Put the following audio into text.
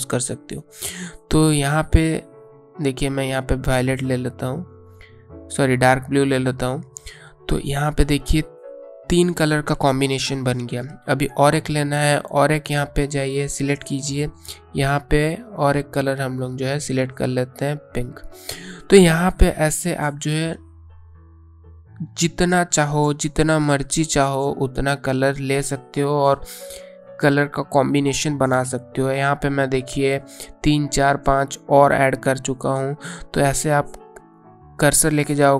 कर सकते हो। तो यहाँ पे देखिए मैं यहाँ पे वायलेट ले लेता हूँ, सॉरी डार्क ब्लू ले लेता हूँ। तो यहाँ पे देखिए 3 कलर का कॉम्बिनेशन बन गया। अभी और एक लेना है, और एक यहाँ पे जाइए सिलेक्ट कीजिए, यहाँ पे और एक कलर हम लोग जो है सिलेक्ट कर लेते हैं पिंक। तो यहाँ पे ऐसे आप जो है जितना चाहो जितना मर्जी चाहो उतना कलर ले सकते हो और कलर का कॉम्बिनेशन बना सकते हो। यहाँ पे मैं देखिए 3 4 5 और ऐड कर चुका हूँ। तो ऐसे आप कर्सर लेके जाओ,